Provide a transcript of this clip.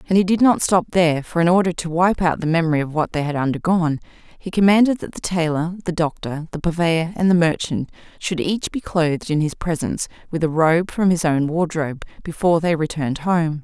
And he did not stop there, for in order to wipe out the memory of what they had undergone, he commanded that the tailor, the doctor, the purveyor, and the merchant should each be clothed in his presence with a robe from his own wardrobe before they returned home.